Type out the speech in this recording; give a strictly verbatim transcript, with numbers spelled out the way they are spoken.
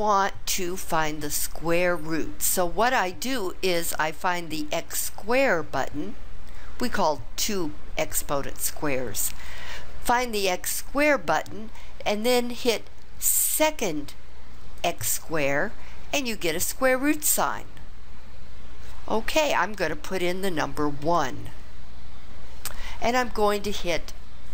want to find the square root. So what I do is I find the x square button. We call two exponent squares. Find the x square button and then hit second x square and you get a square root sign. Okay, I'm going to put in the number one. And I'm going to hit